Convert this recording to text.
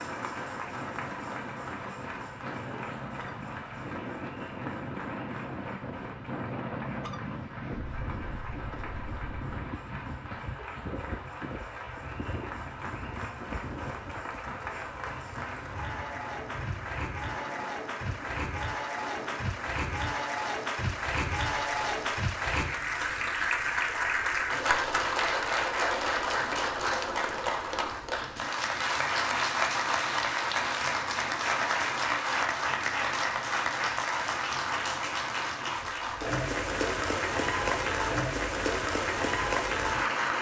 (no speech)